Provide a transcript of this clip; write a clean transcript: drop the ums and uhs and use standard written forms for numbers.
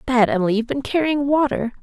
That, Emily, you've been carrying water.